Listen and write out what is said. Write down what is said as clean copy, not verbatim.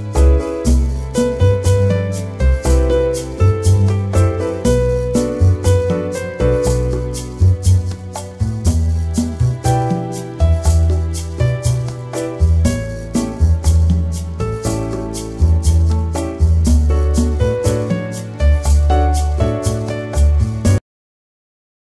(no speech)